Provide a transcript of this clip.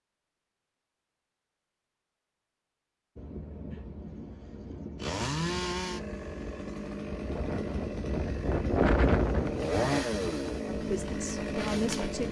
Business. On this particular